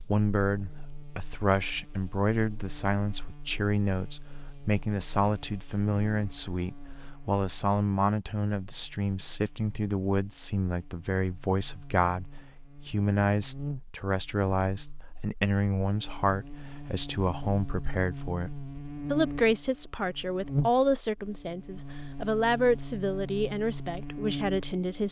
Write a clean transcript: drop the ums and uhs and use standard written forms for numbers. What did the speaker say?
One bird, a thrush, embroidered the silence with cheery notes, making the solitude familiar and sweet, while the solemn monotone of the stream sifting through the woods seemed like the very voice of God, humanized, terrestrialized, and entering one's heart as to a home prepared for it. Philip graced his departure with all the circumstances of elaborate civility and respect which had attended his